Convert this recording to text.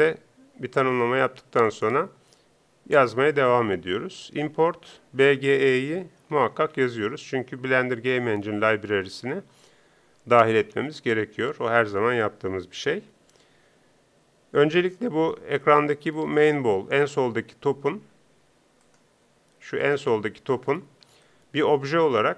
bir tanımlama yaptıktan sonra yazmaya devam ediyoruz. Import BGE'yi muhakkak yazıyoruz. Çünkü Blender Game Engine library'sini dahil etmemiz gerekiyor. O her zaman yaptığımız bir şey. Öncelikle bu ekrandaki bu main ball, en soldaki topun, şu en soldaki topun bir obje olarak